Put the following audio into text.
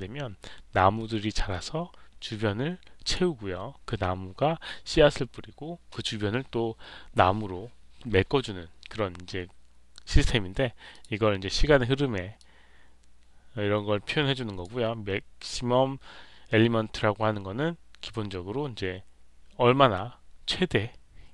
되면 나무들이 자라서 주변을 채우고요. 그 나무가 씨앗을 뿌리고 그 주변을 또 나무로 메꿔주는 그런 이제 시스템인데, 이걸 이제 시간의 흐름에 이런 걸 표현해 주는 거고요. 맥시멈 엘리먼트라고 하는 거는 기본적으로 이제 얼마나 최대